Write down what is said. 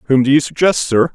Whom do you suggest, sir?